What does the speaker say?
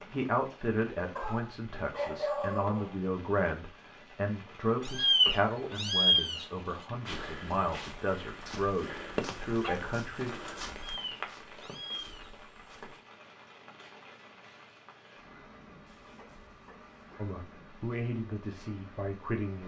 He outfitted at points in Texas and on the Rio Grande, and drove his cattle and wagons over hundreds of miles of desert road through a country Omar, we're really good to see by quitting